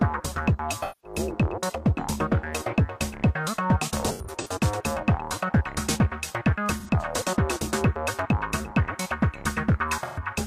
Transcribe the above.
(no speech)